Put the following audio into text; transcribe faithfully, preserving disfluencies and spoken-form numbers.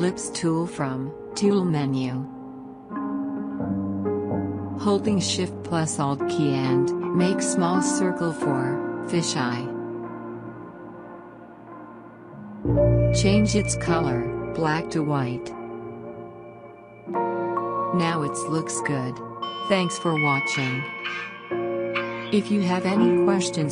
Ellipse tool from Tool menu. Holding Shift plus Alt key and make small circle for fisheye. Change its color, black to white. Now it looks good. Thanks for watching. If you have any questions